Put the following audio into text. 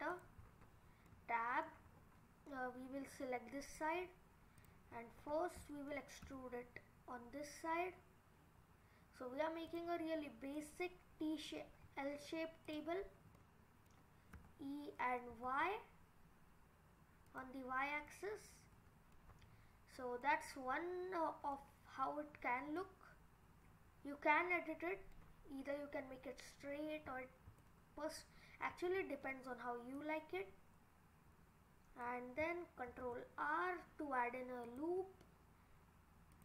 after tab, we will select this side, and first we will extrude it on this side. So we are making a really basic L-shaped table. E and Y on the y-axis. So that's one of how it can look. You can edit it. Either you can make it straight or it actually depends on how you like it. And then Ctrl R to add in a loop.